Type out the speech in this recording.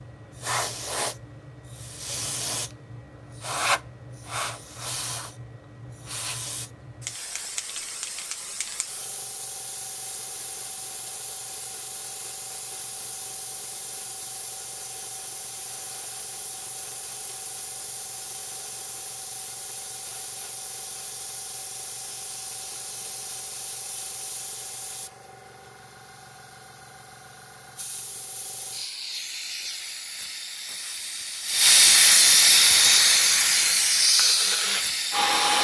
(no speech)